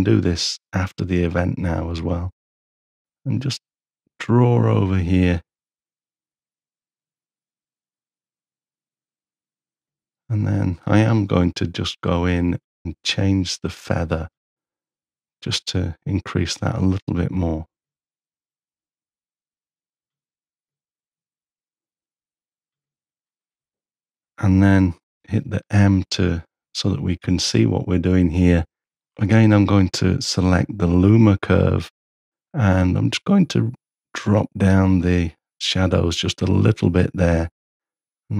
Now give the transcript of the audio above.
Do this after the event now as well. And just draw over here. And then I am going to just go in and change the feather just to increase that a little bit more. And then hit the M so that we can see what we're doing here. Again, I'm going to select the Luma curve and I'm just going to drop down the shadows just a little bit there.